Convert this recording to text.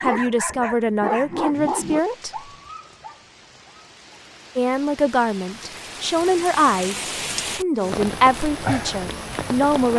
Have you discovered another kindred spirit? And like a garment, shone in her eyes, kindled in every feature, no